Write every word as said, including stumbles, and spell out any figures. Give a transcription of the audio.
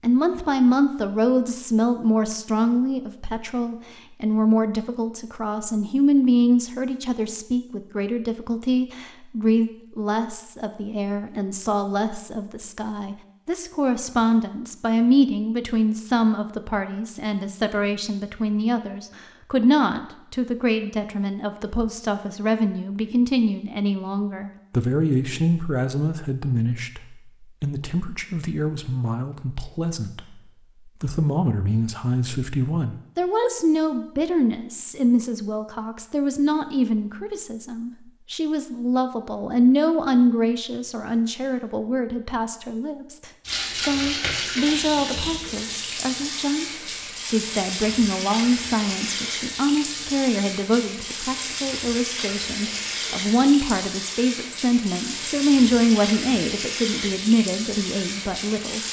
and month by month the roads smelt more strongly of petrol and were more difficult to cross, and human beings heard each other speak with greater difficulty, breathed less of the air, and saw less of the sky. This correspondence, by a meeting between some of the parties and a separation between the others, could not, to the great detriment of the post office revenue, be continued any longer. The variation in per azimuth had diminished, and the temperature of the air was mild and pleasant, the thermometer being as high as fifty-one. There was no bitterness in Missus Wilcox. There was not even criticism. She was lovable, and no ungracious or uncharitable word had passed her lips. So, these are all the passes, are they, John? She said, breaking the long silence which the honest carrier had devoted to the practical illustration of one part of his favorite sentiment, certainly enjoying what he ate, if it couldn't be admitted that he ate but little.